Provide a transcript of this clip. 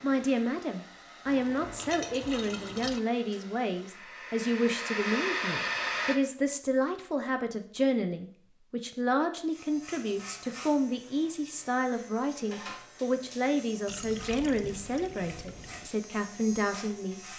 My dear madam, I am not so ignorant of young ladies' ways as you wish to believe me. It is this delightful habit of journaling which largely contributes to form the easy style of writing for which ladies are so generally celebrated, said Catherine doubtingly.